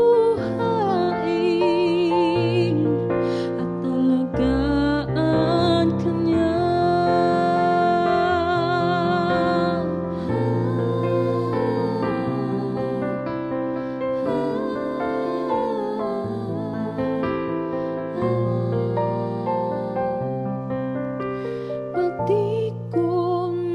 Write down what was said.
(no speech)